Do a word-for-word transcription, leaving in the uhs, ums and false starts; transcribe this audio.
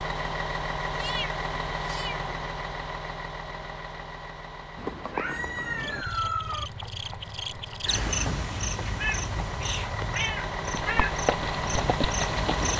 (no speech)